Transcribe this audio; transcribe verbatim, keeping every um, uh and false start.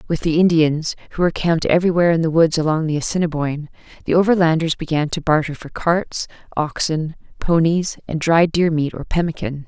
With the Indians, who were camped everywhere in the woods along the Assiniboine, the overlanders began to barter for carts, oxen, ponies, and dried deer meat or pemmican.